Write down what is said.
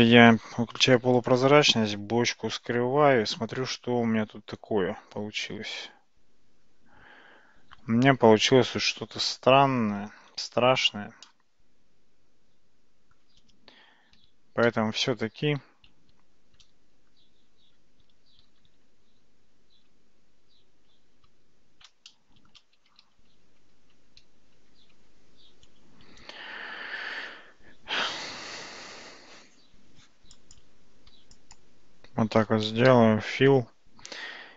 Я включаю полупрозрачность, бочку скрываю, смотрю, что у меня тут такое получилось. У меня получилось вот что-то странное, страшное. Поэтому все-таки вот так вот сделаю, fill.